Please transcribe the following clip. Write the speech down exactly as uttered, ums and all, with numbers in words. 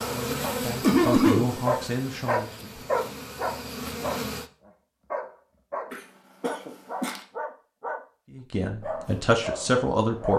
Auch Gesellschaft. Again, I touched several other ports.